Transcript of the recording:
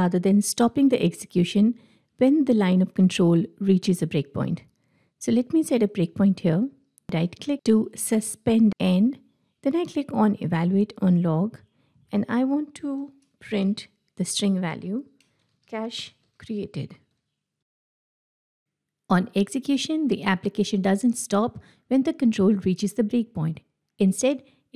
rather than stopping the execution when the line of control reaches a breakpoint. So let me set a breakpoint here. Right-click to suspend end. Then I click on Evaluate on log, and I want to print the string value cache created. On execution, the application doesn't stop when the control reaches the breakpoint. Instead,